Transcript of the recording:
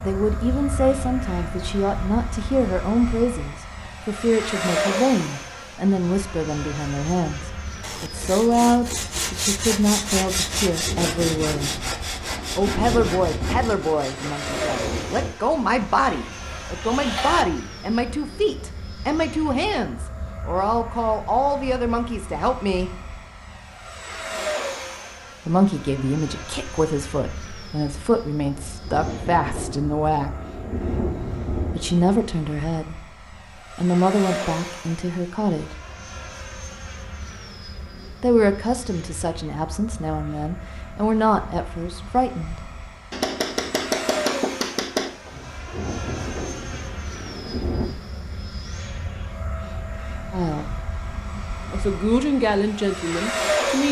They would even say sometimes that she ought not to hear her own praises, for fear it should make her vain, and then whisper them behind their hands, but so loud that she could not fail to hear every word. "Oh, peddler boy, the monkey shouted, let go my body! Let go my body, and my 2 feet, and my 2 hands, or I'll call all the other monkeys to help me." The monkey gave the image a kick with his foot, and his foot remained stuck fast in the wax. But she never turned her head, and the mother went back into her cottage. They were accustomed to such an absence now and then, and were not at first frightened. Of a good and gallant gentleman, to me